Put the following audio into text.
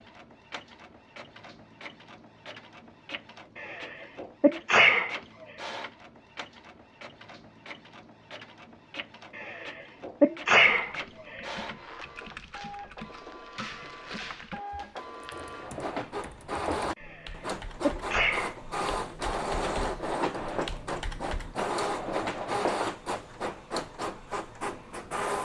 (no speech)